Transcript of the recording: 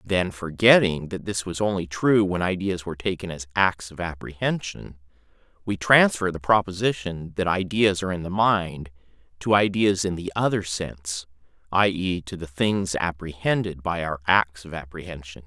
then forgetting that this was only true when ideas were taken as acts of apprehension, we transfer the proposition that ideas are in the mind to ideas in the other sense, i.e., to the things apprehended by our acts of apprehension.